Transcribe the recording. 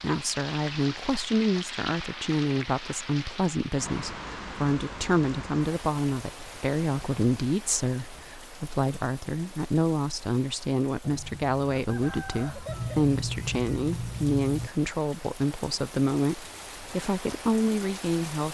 Now, sir, I have been questioning Mr. Arthur Channing about this unpleasant business, for I'm determined to come to the bottom of it. Very awkward indeed, sir, replied Arthur, at no loss to understand what Mr. Galloway alluded to. And Mr. Channing, in the uncontrollable impulse of the moment, if I could only regain health